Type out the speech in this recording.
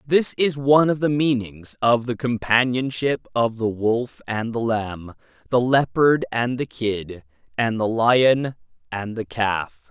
This is one of the meanings of the companionship of the wolf and the lamb, the leopard and the kid, and the lion and the calf.